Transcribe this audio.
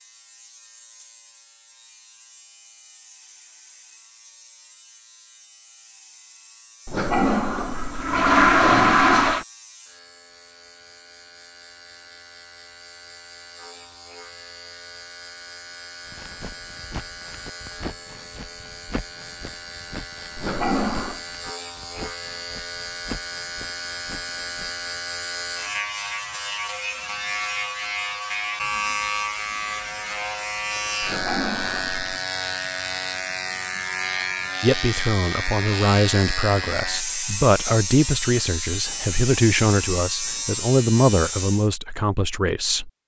yet be thrown upon her rise and progress, but our deepest researches have hitherto shown her to us as only the mother of a most accomplished race.